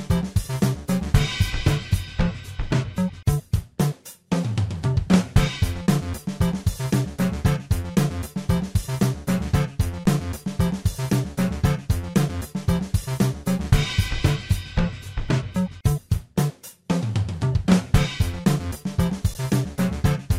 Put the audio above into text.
(no speech)